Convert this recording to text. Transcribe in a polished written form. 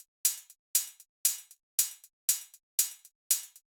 (no speech)